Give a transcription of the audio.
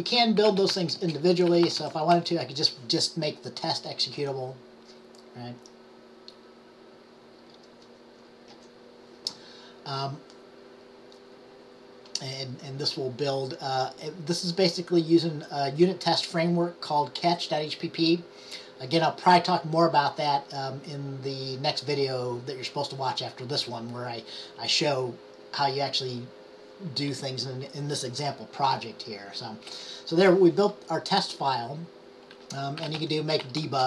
You can build those things individually, so if I wanted to, I could just make the test executable, right? And this will build, this is basically using a unit test framework called Catch.hpp. Again, I'll probably talk more about that in the next video that you're supposed to watch after this one, where I show how you actually do things in this example project here. So there we built our test file, and you can do make debug.